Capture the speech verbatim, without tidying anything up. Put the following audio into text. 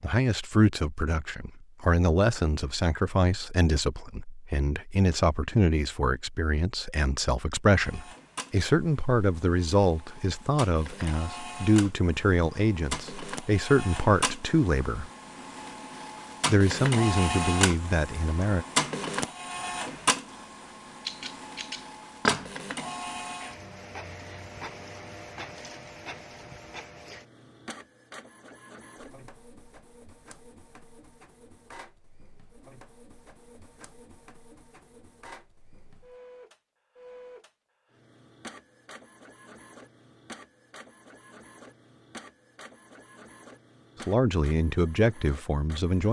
The highest fruits of production are in the lessons of sacrifice and discipline, and in its opportunities for experience and self-expression. A certain part of the result is thought of as due to material agents, a certain part to labor. There is some reason to believe that in America, largely into objective forms of enjoyment.